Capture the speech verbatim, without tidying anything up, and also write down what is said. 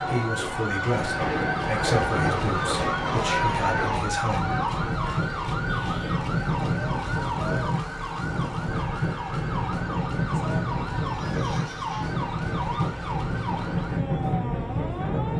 He was fully dressed, except for his boots, which he had in his hand.